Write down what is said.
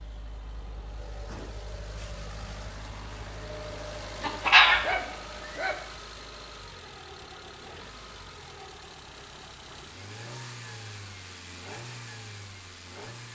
(no speech)